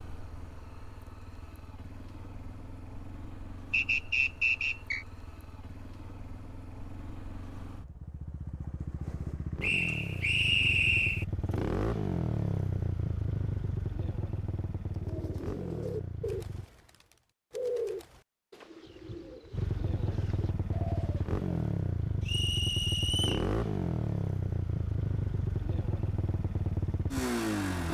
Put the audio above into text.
(no speech)